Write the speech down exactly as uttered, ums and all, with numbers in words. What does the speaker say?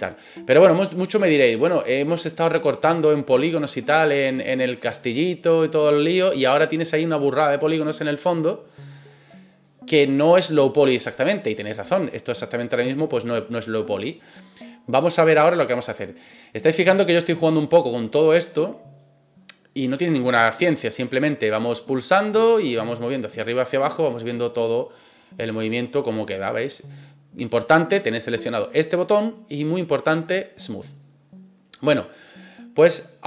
tal. Pero bueno, mucho me diréis, bueno, hemos estado recortando en polígonos y tal, en, en el castillito y todo el lío, y ahora tienes ahí una burrada de polígonos en el fondo, que no es low poly exactamente, y tenéis razón, esto exactamente ahora mismo pues no, no es low poly. Vamos a ver ahora lo que vamos a hacer. Estáis fijando que yo estoy jugando un poco con todo esto, y no tiene ninguna ciencia, simplemente vamos pulsando y vamos moviendo hacia arriba, hacia abajo, vamos viendo todo el movimiento como queda, ¿veis? Importante, tenéis seleccionado este botón y muy importante, Smooth. Bueno, pues